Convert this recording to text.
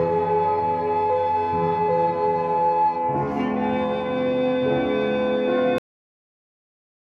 (no speech)